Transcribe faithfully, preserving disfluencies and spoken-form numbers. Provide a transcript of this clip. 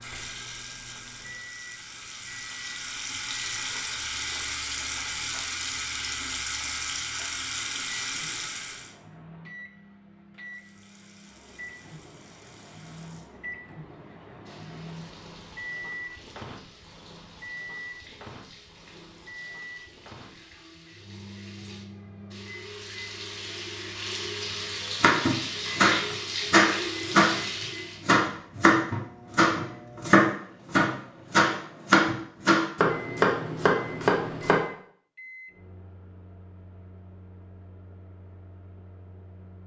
(no speech)